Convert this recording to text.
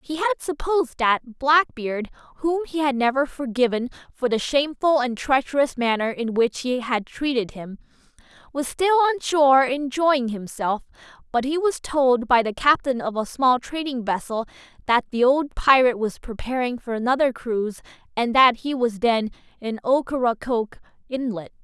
He had supposed that Blackbeard, whom he had never forgiven for the shameful and treacherous manner in which he had treated him, was still on shore enjoying himself, but he was told by the captain of a small trading vessel that the old pirate was preparing for another cruise and that he was then in Ocracoke Inlet.